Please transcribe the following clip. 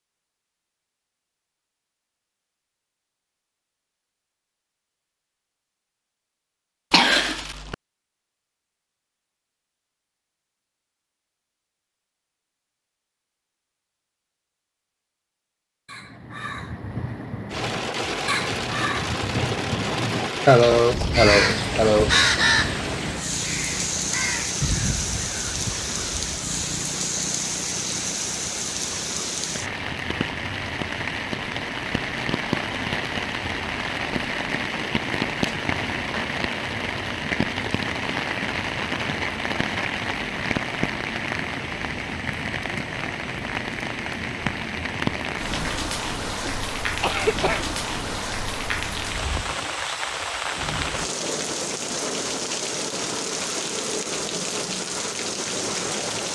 Hello, hello, hello.